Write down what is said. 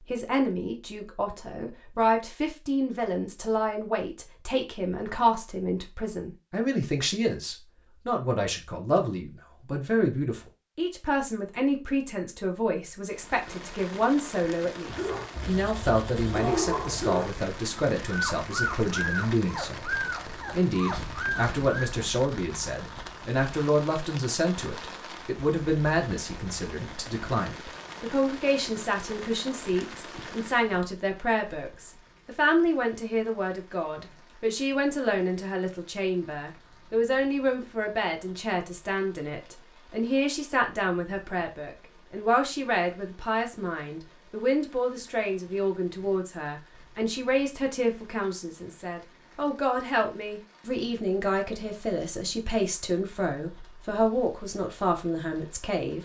His enemy, Duke Otto, bribed 15 villains to lie in wait, take him, and cast him into prison. I really think she is. Not what I should call lovely, you know, but very beautiful. Each person with any pretense to a voice was expected to give one solo at least. He now felt that he might accept the stall without discredit to himself as a clergyman in doing so. Indeed, after what Mr. Sowerby had said, and after Lord Lufton's assent to it, it would have been madness, he considered, to decline it. The congregation sat in cushioned seats and sang out of their prayer books. The family went to hear the word of God, but she went alone into her little chamber. There was only room for a bed and chair to stand in it, and here she sat down with her prayer book, and while she read with a pious mind, the wind bore the strains of the organ towards her, and she raised her tearful countenance and said, "Oh God, help me!" Every evening Guy could hear Phyllis as she paced to and fro, for her walk was not far from the hermit's cave,